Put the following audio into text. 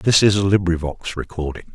This is a LibriVox recording.